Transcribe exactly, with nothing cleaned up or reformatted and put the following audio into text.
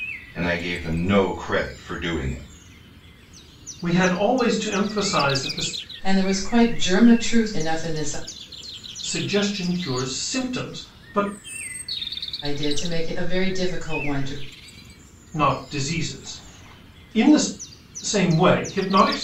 and I gave them no credit for doing it. We had always to emphasize that this... And there was quite germ of truth enough in this... Suggestion cures symptoms, but... I did to make it a very difficult one to... Not diseases. In the same way, hypnotic